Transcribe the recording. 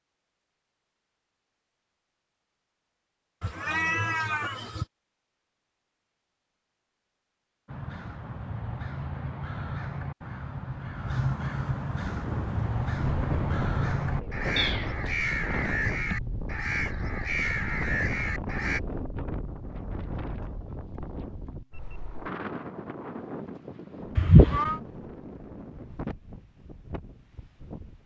(no speech)